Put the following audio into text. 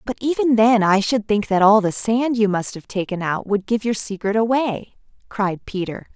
But even then I should think that all the sand you must have taken out would give your secret away," cried Peter.